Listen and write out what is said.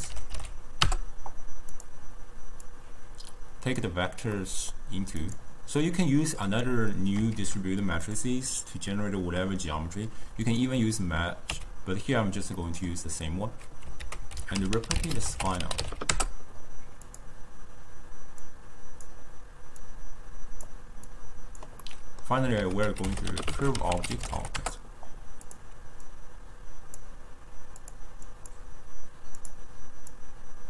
take the vectors into. So you can use another new distributed matrices to generate whatever geometry. You can even use match, but here I'm just going to use the same one. And replicate the spinal. Finally, we're going to curve object object.